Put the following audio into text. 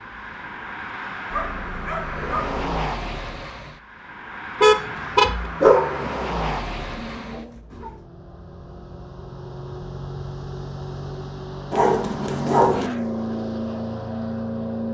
(no speech)